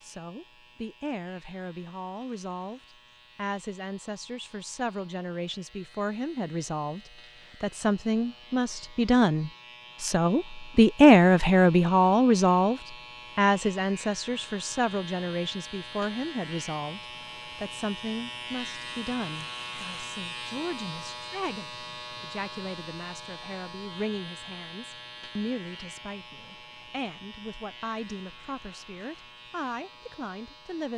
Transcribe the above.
So, the heir of Harrowby Hall resolved, as his ancestors for several generations before him had resolved, that something must be done. So, the heir of Harrowby Hall resolved, as his ancestors for several generations before him had resolved, that something must be done. By St. George and his dragon! Ejaculated the master of Harrowby, wringing his hands, merely to spite me, and, with what I deem a proper spirit, I declined to live in